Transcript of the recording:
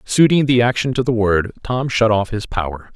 Suiting the action to the word, Tom shut off his power.